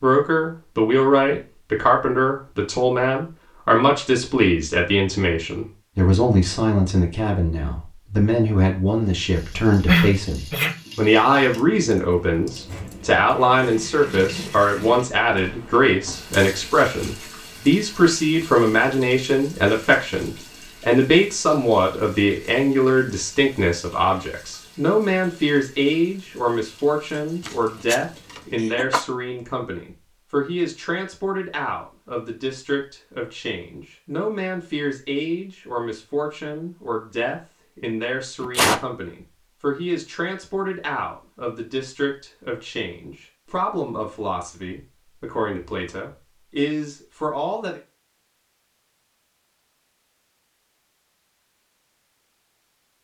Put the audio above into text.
broker, the wheelwright, the carpenter, the tollman are much displeased at the intimation. There was only silence in the cabin now. The men who had won the ship turned to face him. When the eye of reason opens, to outline and surface are at once added grace and expression. These proceed from imagination and affection, and abate somewhat of the angular distinctness of objects. No man fears age or misfortune or death in their serene company, for he is transported out of the district of change. No man fears age or misfortune or death in their serene company, for he is transported out of the district of change. Problem of philosophy, according to Plato, is for all that